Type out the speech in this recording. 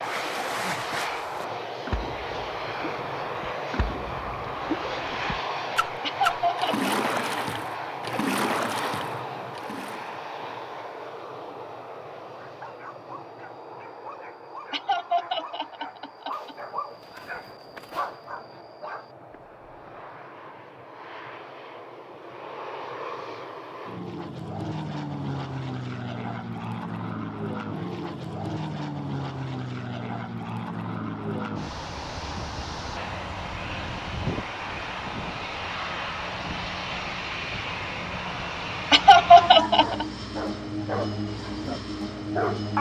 (no speech)